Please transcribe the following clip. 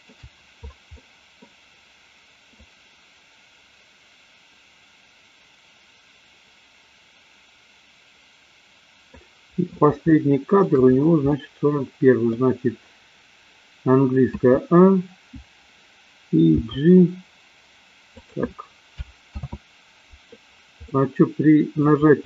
И последний кадр у него, значит, 41. Значит, английская А и G. Так. А что при нажатии